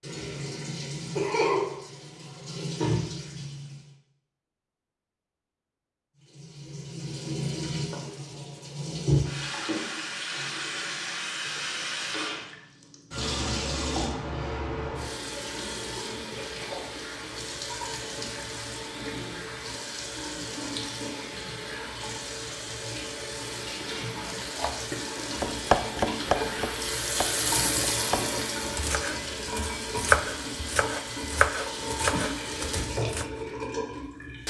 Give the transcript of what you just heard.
(no speech)